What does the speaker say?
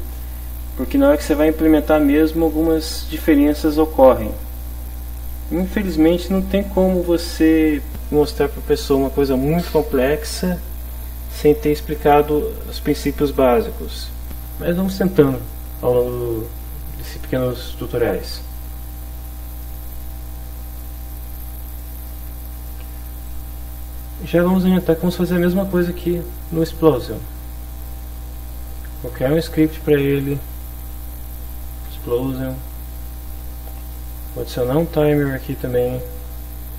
porque na hora que você vai implementar mesmo, algumas diferenças ocorrem. Infelizmente não tem como você mostrar para a pessoa uma coisa muito complexa sem ter explicado os princípios básicos. Mas vamos tentando ao longo desses pequenos tutoriais. Já vamos adiantar que vamos fazer a mesma coisa aqui no Explosion. Vou criar um script para ele. Explosion. Vou adicionar um timer aqui também.